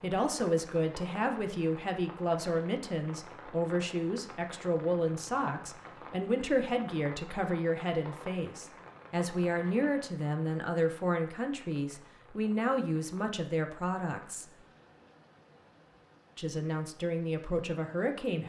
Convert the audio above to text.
It also is good to have with you heavy gloves or mittens, overshoes, extra woolen socks, and winter headgear to cover your head and face. As we are nearer to them than other foreign countries, we now use much of their products. Which is announced during the approach of a hurricane